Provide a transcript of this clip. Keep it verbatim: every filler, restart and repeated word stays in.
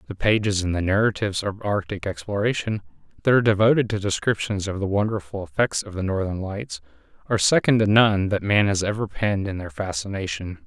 The pages in the narratives of Arctic exploration that are devoted to descriptions of the wonderful effects of the northern lights are second to none that man has ever penned in their fascination.